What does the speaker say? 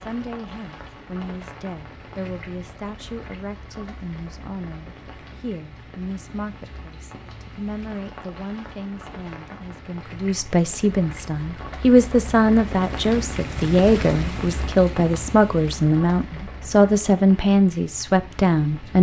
Some day hence, when he is dead, there will be a statue erected in his honour here in this market place to commemorate the one famous man that has been produced by Siebenstein. He was the son of that Joseph the Jaeger who was killed by the smugglers in the mountain, saw the 7 pansies swept down, and